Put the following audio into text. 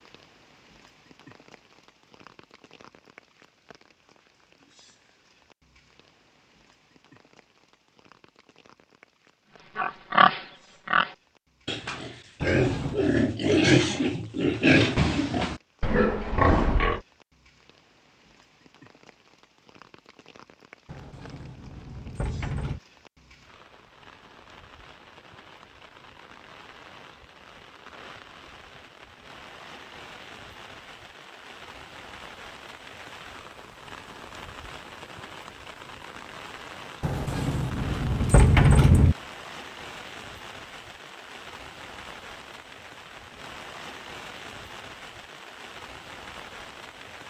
(no speech)